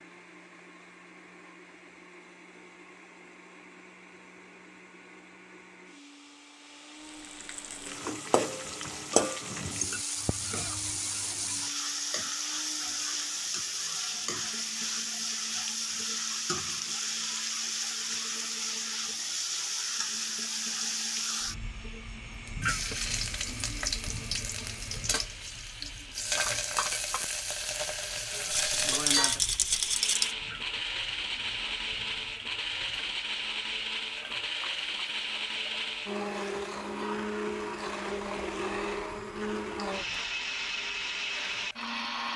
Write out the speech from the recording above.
(no speech)